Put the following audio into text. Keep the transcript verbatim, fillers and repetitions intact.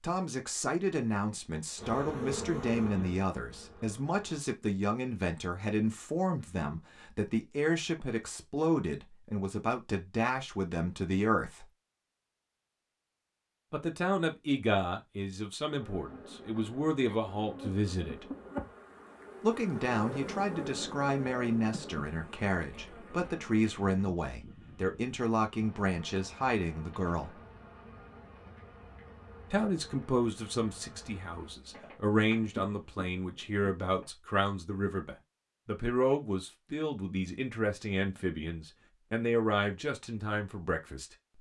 Tom's excited announcement startled Mister Damon and the others, as much as if the young inventor had informed them that the airship had exploded and was about to dash with them to the Earth. But the town of Iga is of some importance. It was worthy of a halt to visit it. Looking down, he tried to descry Mary Nestor in her carriage, but the trees were in the way, their interlocking branches hiding the girl. The town is composed of some sixty houses, arranged on the plain which hereabouts crowns the riverbed. The pirogue was filled with these interesting amphibians, and they arrived just in time for breakfast.